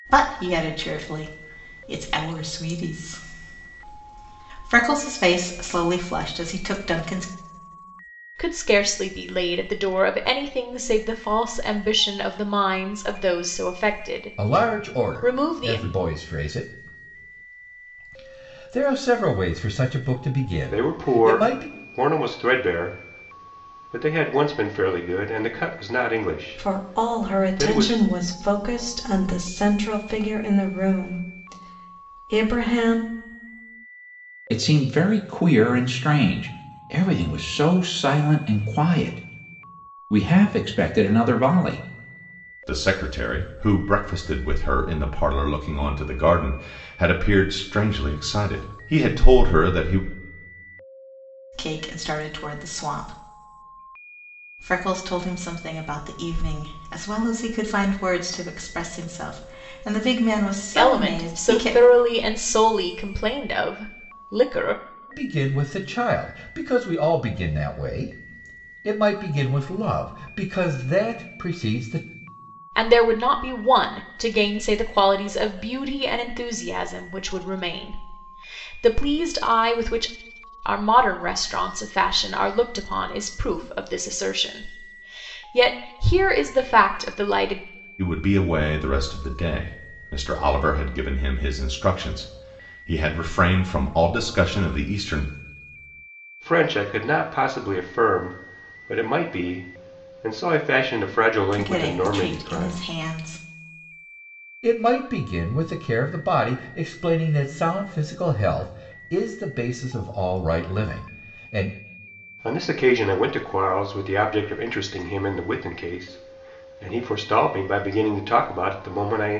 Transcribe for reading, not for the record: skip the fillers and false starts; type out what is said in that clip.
But, he added cheerfully, it's our sweeties. Freckles' face slowly flushed as he took Duncan's could scarcely be laid at the door of anything save the false ambition of the minds of those so affected. A large order, as the boys phrase it. There are several ways for such a book to begin. They were poor, Hornum was threadbare, but they had once been fairly good, and the cut was not English. For all her attention was focused on the central figure in the room, Ibrahim. It seemed very queer and strange. Everything was so silent and quiet. We half expected another volley. The secretary, who breakfasted with her in the parlor looking on to the garden, had appeared strangely excited. He had told her that he cake and started toward the swamp. Freckles told him something about the evening, as well as he could find words to express himself, and the big man was so amazed, so thoroughly and solely complained of. Liquor. Begin with the child, because we all begin that way. It might begin with love, because that precedes the... And there would not be one to gainsay the qualities of beauty and enthusiasm which would remain. The pleased eye with which our modern restaurants of fashion are looked upon is proof of this assertion. Yet here is the fact of the lighted... He would be away the rest of the day. Mr. Oliver had given him his instructions. He had refrained from all discussion of the Eastern French. I could not possibly affirm, but it might be, and so I fashioned a fragile link with a Normandy in his hands. It might begin with the care of the body, explaining that sound physical health is the basis of all right living. And on this occasion I went to Quarles with the object of interesting him in the Withan case, and he forestalled me by beginning to talk about it the moment I